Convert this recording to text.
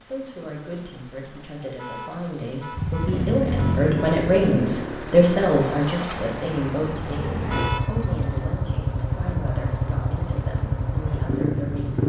Those who are good-tempered because it is a fine day will be ill-tempered when it rains. Their selves are just the same both days. Only in the one case the fine weather has got into them, in the other the rain.